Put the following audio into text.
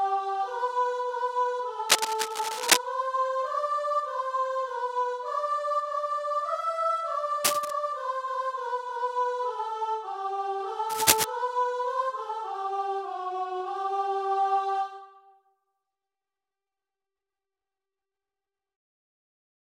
(no speech)